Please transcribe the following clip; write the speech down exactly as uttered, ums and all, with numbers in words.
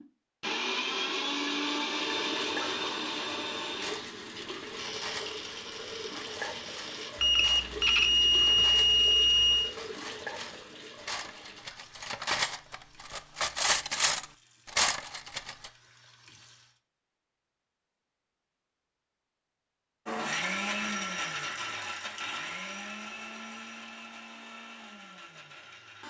(no speech)